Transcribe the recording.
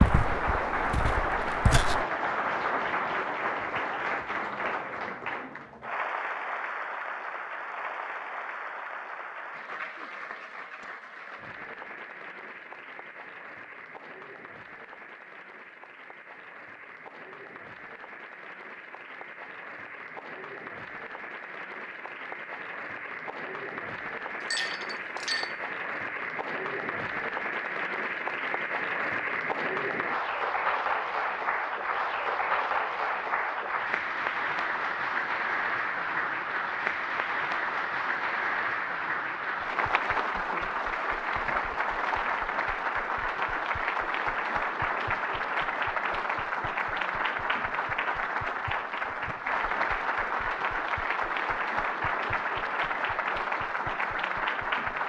(no speech)